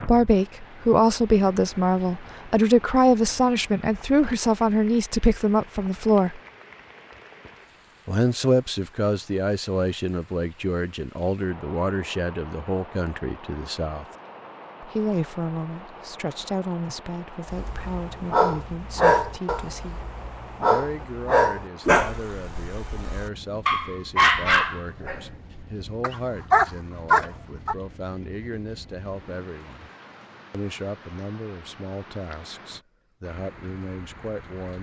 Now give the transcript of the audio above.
Barbaik, who also beheld this marvel, uttered a cry of astonishment and threw herself on her knees to pick them up from the floor. Landslips have caused the isolation of Lake George and altered the watershed of the whole country to the south. He lay for a moment, stretched out on his bed without the power to make a movement, so fatigued was he. Barry Gerard is father of the open-air, self-effacing, quiet workers. His whole heart is in the life, with profound eagerness to help everyone. Finish up a number of small tasks. The hut remains quite warm.